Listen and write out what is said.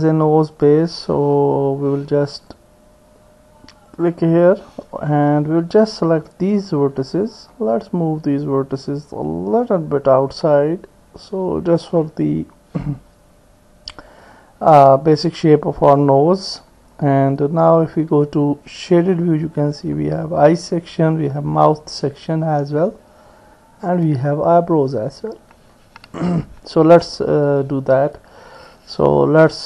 a nose base, so we will just click here and we will just select these vertices. Let's move these vertices a little bit outside, so just for the basic shape of our nose. And now if we go to shaded view, you can see we have eye section, we have mouth section as well, and we have eyebrows as well. So let's do that. So let's